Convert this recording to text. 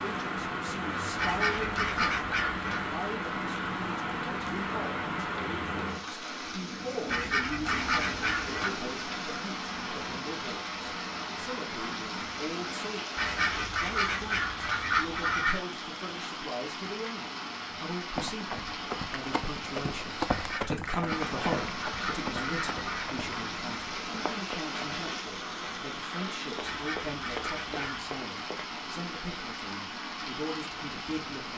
Before the music category, it was the beat of the vocalist, celebrating old songs, quiet moments, and what propelled the first rise to the rhyme. Our procedure added punctuations to the coming of the horn, but it was written we should encounter. People encountering Hatfield, where the French ships broke anchor at Top Line Sound, sent the Pickering team with orders to keep a good lookout.